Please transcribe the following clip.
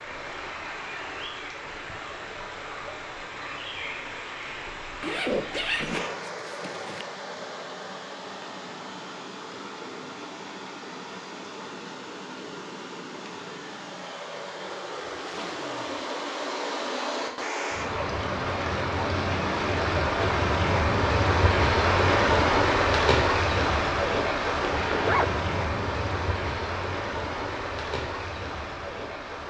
(no speech)